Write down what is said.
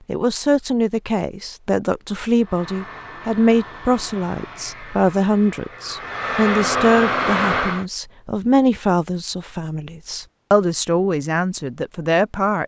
It was certainly the case that Dr. Fleabody had made proselytes by the hundreds and disturbed the happiness of many fathers of families. The eldest always answered that for their part